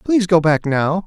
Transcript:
Please go back now.